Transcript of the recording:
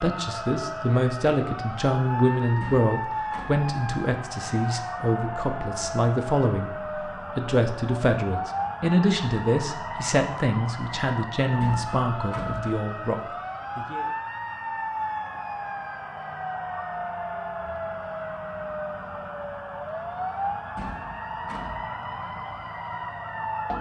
Duchesses, the most delicate and charming women in the world, went into ecstasies over couplets like the following, addressed to the Federate. In addition to this, he said things which had the genuine sparkle of the old rock.